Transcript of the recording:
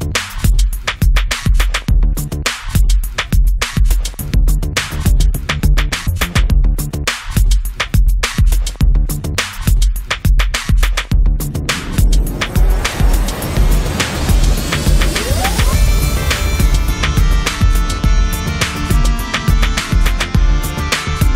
(no speech)